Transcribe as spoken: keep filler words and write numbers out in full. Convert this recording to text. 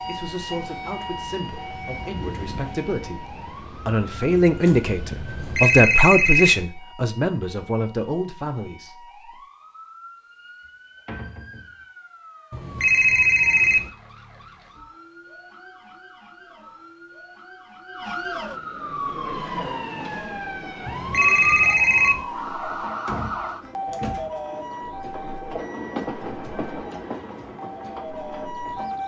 It was a sort of outward symbol of inward respectability, an unfailing indicator of their proud position as members of one of the old families.